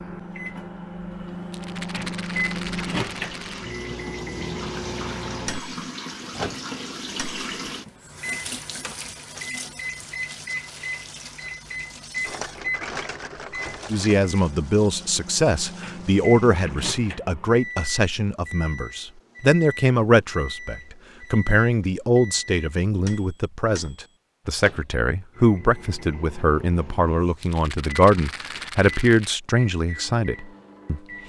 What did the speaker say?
Enthusiasm of the bill's success, the order had received a great accession of members. Then there came a retrospect, comparing the old state of England with the present. The secretary, who breakfasted with her in the parlor looking on to the garden, had appeared strangely excited.